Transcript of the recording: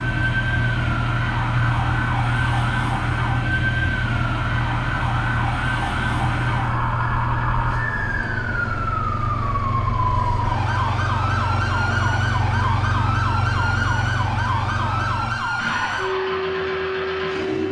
(no speech)